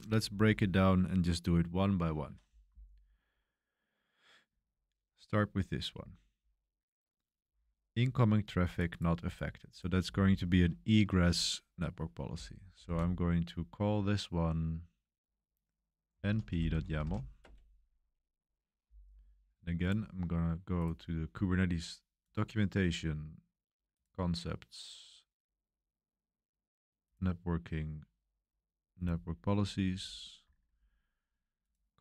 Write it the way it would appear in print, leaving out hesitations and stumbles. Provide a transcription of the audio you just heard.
let's break it down and just do it one by one. Start with this one. Incoming traffic not affected. So that's going to be an egress network policy. So I'm going to call this one np.yaml. And again, I'm going to go to the Kubernetes documentation, concepts, networking, network policies,